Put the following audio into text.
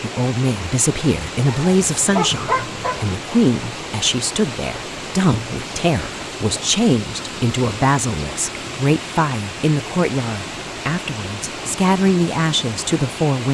The old man disappeared in a blaze of sunshine, and the queen, as she stood there, dumb with terror, was changed into a basilisk. Great fire in the courtyard, afterwards scattering the ashes to the four winds.